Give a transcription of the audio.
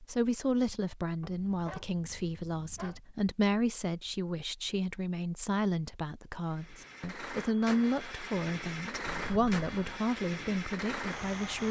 So we saw little of Brandon while the king's fever lasted, and Mary said she wished she had remained silent about the cards. But an unlooked-for event, one that would hardly have been predicted by the